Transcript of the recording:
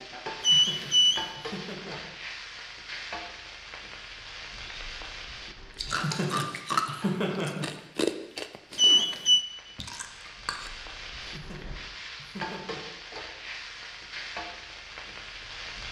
(no speech)